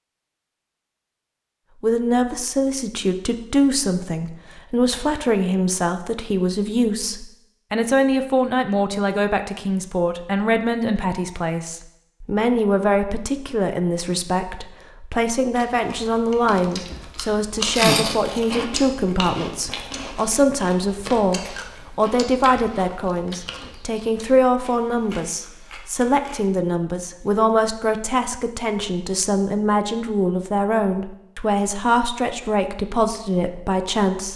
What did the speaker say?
with a nervous solicitude to do something, and was flattering himself that he was of use. "And it's only a fortnight more till I go back to Kingsport, and Redmond and Patty's Place." Many were very particular in this respect, placing their ventures on the line so as to share the fortunes of 2 compartments, or sometimes of 4, or they divided their coins, taking 3 or 4 numbers, selecting the numbers with almost grotesque attention to some imagined rule of their own, to where his half-stretched rake deposited it by chance.